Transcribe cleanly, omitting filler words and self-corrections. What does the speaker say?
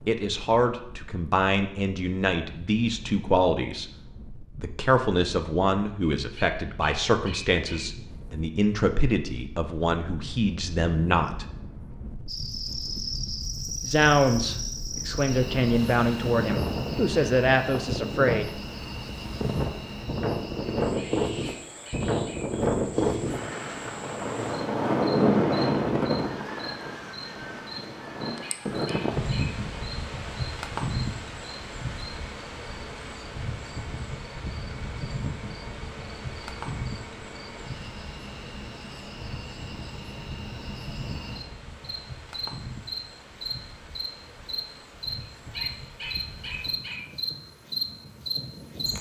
It is hard to combine and unite these two qualities, the carefulness of one who is affected by circumstances and the intrepidity of one who heeds them not. Zounds! Exclaimed D'Artagnan, bounding toward him. Who says that Athos is afraid?